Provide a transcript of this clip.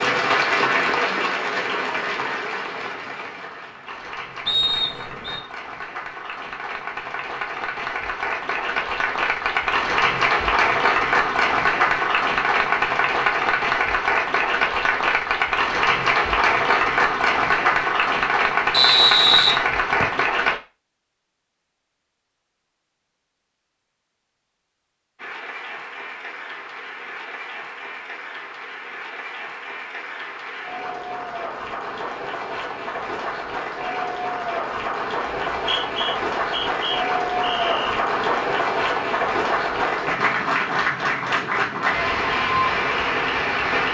(no speech)